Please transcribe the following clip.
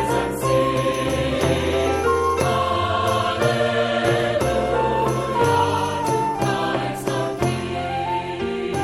(no speech)